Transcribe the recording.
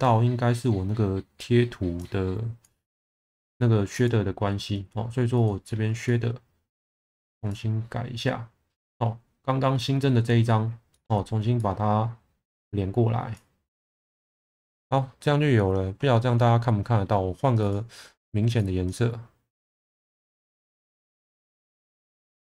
到应该是我那个贴图的那个shader的关系哦，所以说我这边shader重新改一下哦，刚刚新增的这一张哦，重新把它连过来，好，这样就有了。不晓得这样大家看不看得到？我换个明显的颜色。